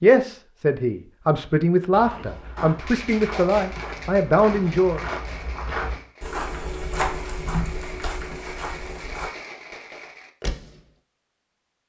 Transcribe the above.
"Yes," said he, "I'm splitting with laughter, I'm twisting with delight, I abound in joy."